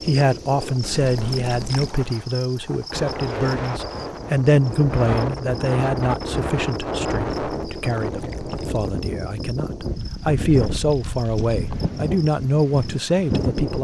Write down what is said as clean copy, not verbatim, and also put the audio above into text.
He had often said he had no pity for those who accepted burdens and then complained that they had not sufficient strength to carry them. Father dear, I cannot. I feel so far away. I do not know what to say to the people